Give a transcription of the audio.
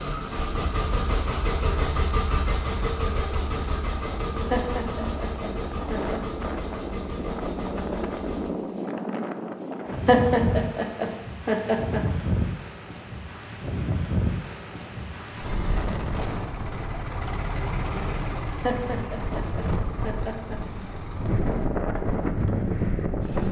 (no speech)